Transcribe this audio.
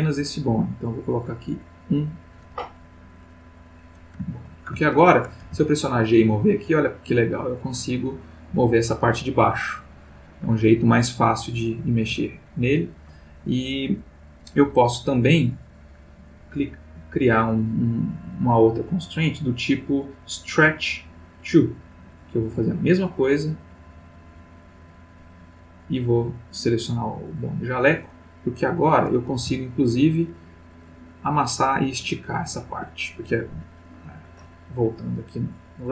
apenas esse bond. Então eu vou colocar aqui um. Porque agora, se eu pressionar G e mover aqui, olha que legal, eu consigo mover essa parte de baixo. É um jeito mais fácil de mexer nele. E eu posso também criar uma outra constraint do tipo stretch to, que eu vou fazer a mesma coisa e vou selecionar o bond jaleco, porque agora eu consigo inclusive amassar e esticar essa parte, porque voltando aqui no